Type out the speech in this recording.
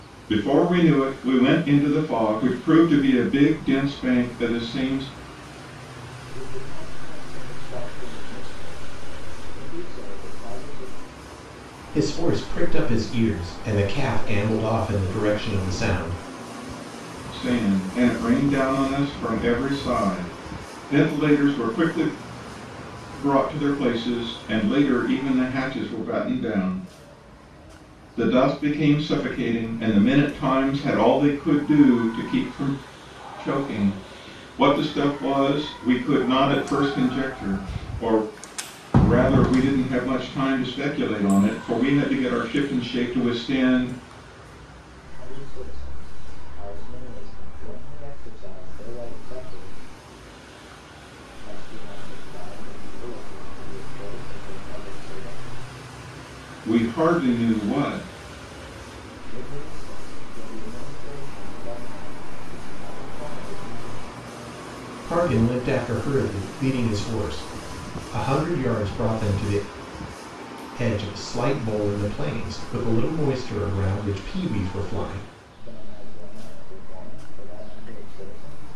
Before we knew it, we went into the fog, which proved to be a big, dense bank that it seems His horse pricked up his ears, and the calf ambled off in the direction of the sound. Sand, and it rained down on us from every side. Ventilators were quickly brought to their places, and later even the hatches were battened down. The dust became suffocating, and the men at times had all they could do to keep from choking. What the stuff was, we could not at first conjecture, or rather, we didn't have much time to speculate on it, for we had to get our ship in shape to withstand we hardly knew what. Hargan limped after hurriedly, leading his horse. 100 yards brought them to the edge of a slight bowl in the plains, with a little moisture around which peewees were flying.